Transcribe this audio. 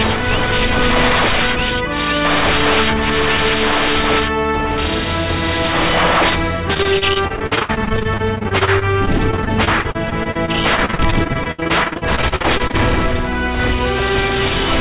(no speech)